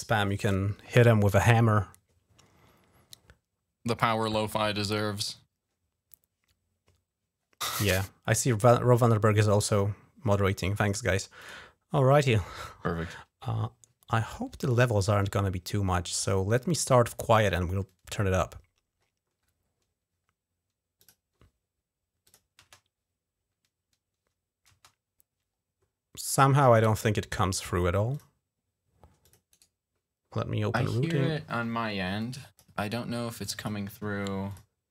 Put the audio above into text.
spam. You can hit him with a hammer. The power Lo-Fi deserves. Yeah, I see Rob Vanderberg is also moderating. Thanks, guys. Alrighty. Perfect. I hope the levels aren't going to be too much, so let me start quiet and we'll turn it up. Somehow I don't think it comes through at all. Let me open routing. I hear it on my end. I don't know if it's coming through